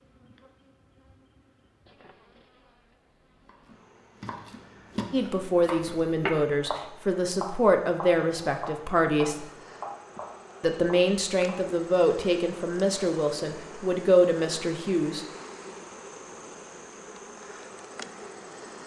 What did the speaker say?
Before these women voters for the support of their respective parties, that the main strength of the vote taken from Mr. Wilson would go to Mr. Hughes.